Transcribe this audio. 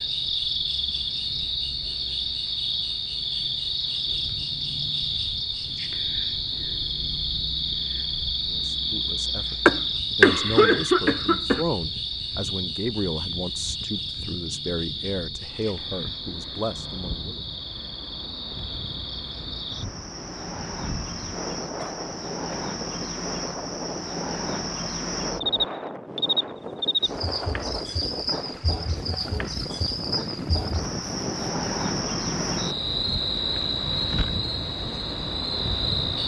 Fruitless effort. There was no whisper from the throne, as when Gabriel had once stooped through this very air to hail her who was blessed among women.